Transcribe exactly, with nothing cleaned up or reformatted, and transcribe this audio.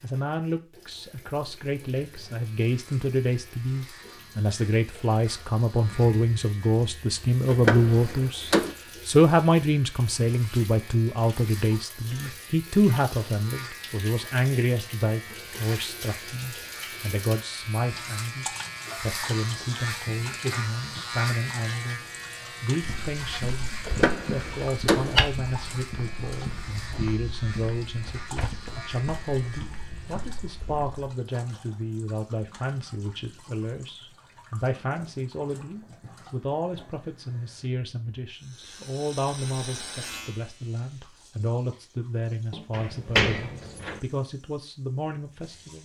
As a man looks across great lakes, I have gazed into the days to be, and as the great flies come upon four wings of ghost to skim over blue waters, so have my dreams come sailing two by two out of the days to be. He too hath offended, for he was angry as the dike horse struck him, and the gods might anger, pestilence, heat and cold, ignorance, famine and anger, these things shall their claws upon all men's wicked ball, and fields and roads and cities, it shall not hold thee. What is the sparkle of the gems to thee without thy fancy which it allures? And thy fancy is all a dream, with all his prophets and his seers and magicians, all down the marble steps to the blessed land, and all that stood therein as far as the purple, because it was the morning of festival.